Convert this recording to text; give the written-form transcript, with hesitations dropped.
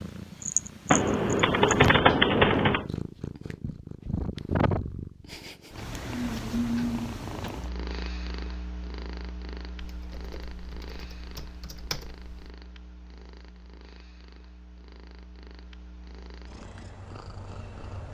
(no speech)